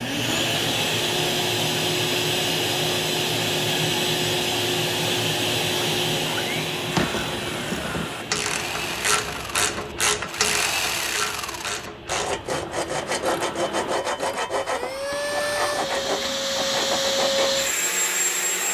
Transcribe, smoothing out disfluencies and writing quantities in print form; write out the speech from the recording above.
(no speech)